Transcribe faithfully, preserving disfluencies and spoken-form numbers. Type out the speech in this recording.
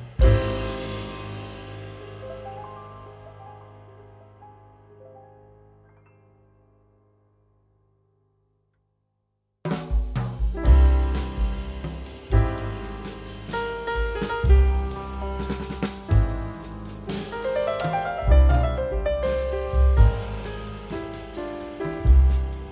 (no speech)